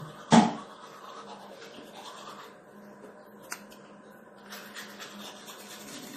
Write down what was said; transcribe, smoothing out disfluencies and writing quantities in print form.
(no speech)